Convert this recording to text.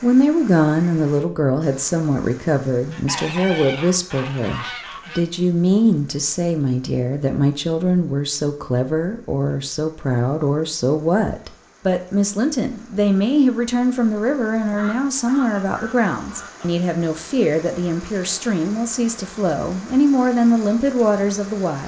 When they were gone and the little girl had somewhat recovered, Mr. Harewood whispered her, "Did you mean to say, my dear, that my children were so clever, or so proud, or so what?" "But, Miss Linton, they may have returned from the river and are now somewhere about the grounds. You need have no fear that the impure stream will cease to flow, any more than the limpid waters of the Wye.